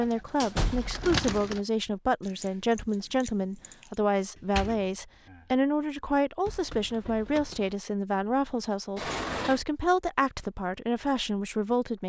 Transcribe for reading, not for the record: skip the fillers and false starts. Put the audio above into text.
their club, an exclusive organization of butlers and gentlemen's gentlemen, otherwise valets, and in order to quiet all suspicion of my real status in the Van Raffles household, I was compelled to act the part in a fashion which revolted me.